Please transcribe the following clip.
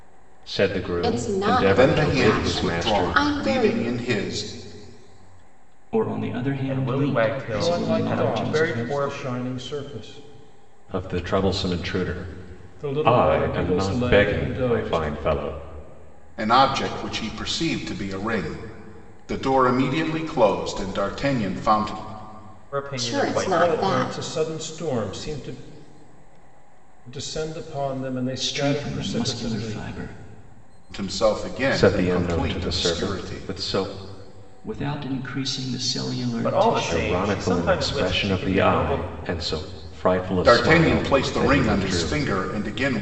said the groom, It's not endeavoring to wake his master. I'm leaving in his. Or on the other hand, Willie Wagtail had a very poor shining surface of the troublesome intruder. I am not begging, my fine fellow. An object which he perceived to be a ring. The door immediately closed, and D'Artagnan found him. Sure, it's not that. A sudden storm seemed to descend upon them, and they scattered precipitously. Himself again, said the unknown to the servant, with so without increasing the cellular ironical expression of the eye, and so frightful a smile. D'Artagnan placed the ring on his finger and again